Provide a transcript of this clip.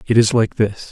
It is like this.